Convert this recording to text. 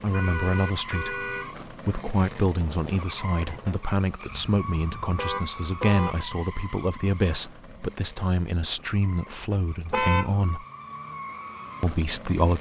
I remember another street, with quiet buildings on either side, and the panic that smote me into consciousness as again I saw the people of the abyss, but this time in a stream that flowed and came on. O beast, the odd